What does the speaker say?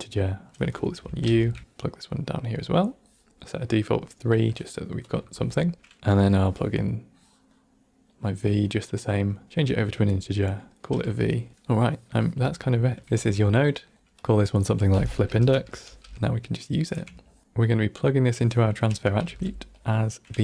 I'm going to call this one U, plug this one down here as well. Set a default of 3 just so that we've got something. And then I'll plug in my V just the same, change it over to an integer, call it a V. All right, that's kind of it. This is your node. Call this one something like flip index. Now we can just use it. We're going to be plugging this into our transfer attribute as the